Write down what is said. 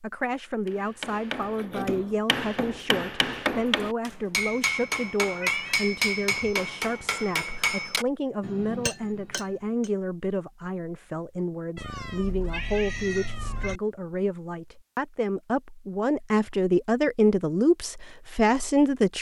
A crash from the outside followed by a yell cut him short. Then blow after blow shook the doors until there came a sharp snap, a clinking of metal, and a triangular bit of iron fell inwards, leaving a hole through which struggled a ray of light. Got them up one after the other into the loops, fastened the